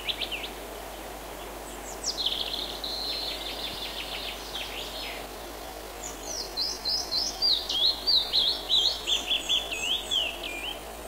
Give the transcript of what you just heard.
(no speech)